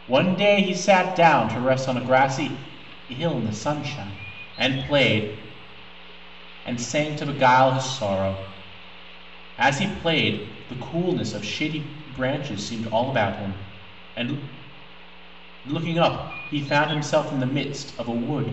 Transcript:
One day he sat down to rest on a grassy hill in the sunshine, and played, and sang to beguile his sorrow. As he played, the coolness of shady branches seemed all about him, and looking up, he found himself in the midst of a wood.